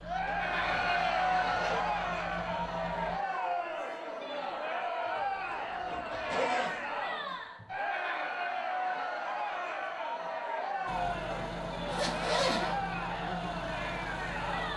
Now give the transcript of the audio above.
(no speech)